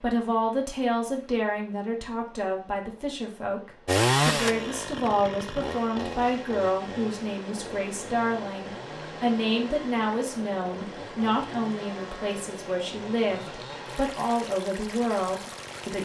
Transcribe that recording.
But of all the tales of daring that are talked of by the fisher folk, the greatest of all was performed by a girl whose name was Grace Darling, a name that now is known not only in the places where she lived, but all over the world.